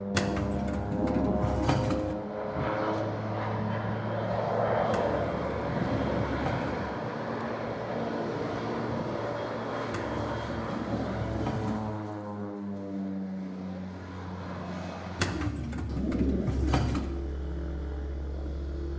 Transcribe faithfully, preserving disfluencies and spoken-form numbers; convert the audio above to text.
(no speech)